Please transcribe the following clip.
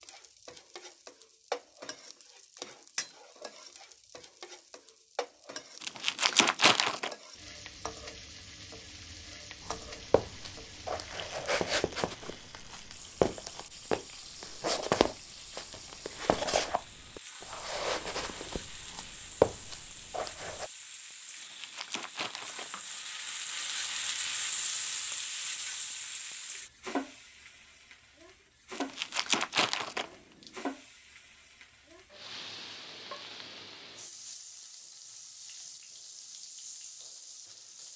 (no speech)